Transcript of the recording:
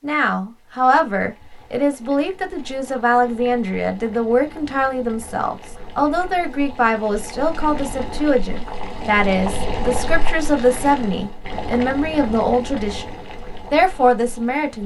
Now, however, it is believed that the Jews of Alexandria did the work entirely themselves, although their Greek Bible is still called the Septuagint, that is, the Scriptures of the 70, in memory of the old tradition. Therefore, the Samaritans